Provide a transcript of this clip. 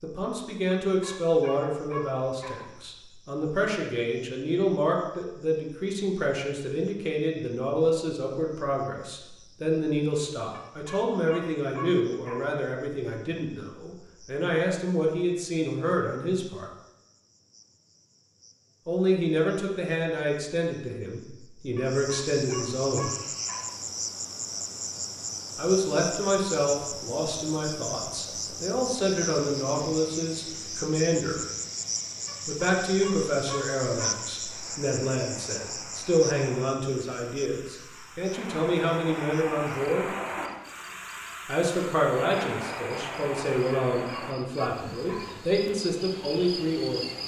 The pumps began to expel water from the ballast tanks. On the pressure gauge, a needle marked the decreasing pressures that indicated the Nautilus's upward progress. Then the needle stopped. I told him everything I knew, or rather everything I didn't know, and I asked him what he had seen or heard on his part. Only he never took the hand I extended to him. He never extended his own. I was left to myself, lost in my thoughts. They all centered on the Nautilus's commander. "But back to you, Professor Aronnax," Ned Land said, still hanging on to his ideas. "Can't you tell me how many men are on board?" "As for cartilaginous fish," Conseil went on flappably, "they consist of only 3 organs.